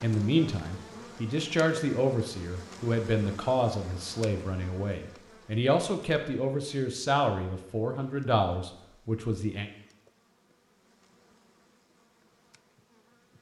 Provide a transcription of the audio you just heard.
In the meantime, he discharged the overseer who had been the cause of his slave running away, and he also kept the overseer's salary of $400, which was the